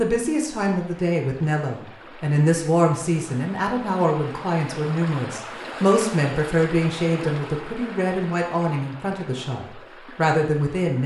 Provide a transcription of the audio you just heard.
The busiest time of the day with Nello, and in this warm season and at an hour when clients were numerous, most men preferred being shaved under the pretty red and white awning in front of the shop, rather than within